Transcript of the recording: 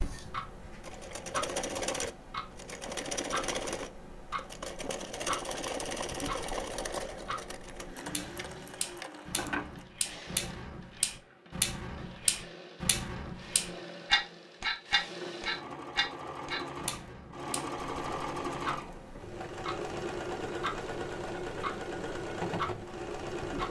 (no speech)